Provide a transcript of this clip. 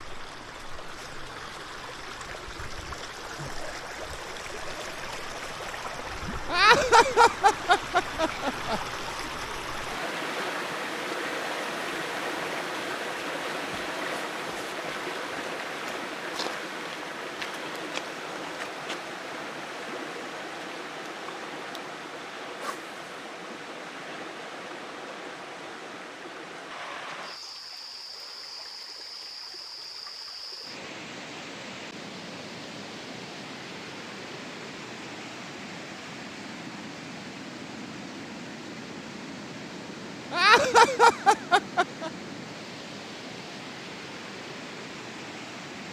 (no speech)